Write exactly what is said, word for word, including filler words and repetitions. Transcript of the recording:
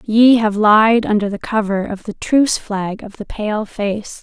Ye have lied under the cover of the truce flag of the pale face.